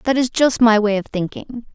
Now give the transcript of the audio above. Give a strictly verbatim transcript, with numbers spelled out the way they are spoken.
That is just my way of thinking.